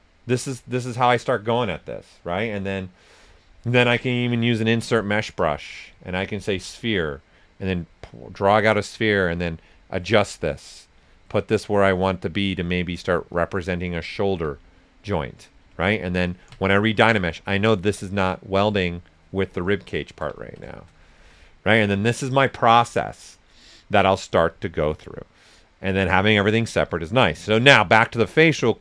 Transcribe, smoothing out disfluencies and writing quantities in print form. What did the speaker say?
This is how I start going at this, right? And then I can even use an insert mesh brush, and I can say sphere, and then drag out a sphere, and then adjust this. Put this where I want to be to maybe start representing a shoulder joint, right? And then when I read Dynamesh, I know this is not welding with the rib cage part right now, right? And then this is my process that I'll start to go through. And then having everything separate is nice. So now back to the facial